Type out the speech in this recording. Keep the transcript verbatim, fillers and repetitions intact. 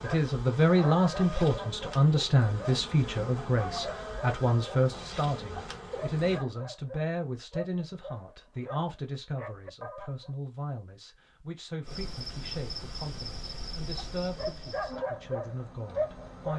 It is of the very last importance to understand this feature of grace at one's first starting. It enables us to bear with steadiness of heart the after-discoveries of personal vileness which so frequently shake the confidence and disturb the peace of the children of God.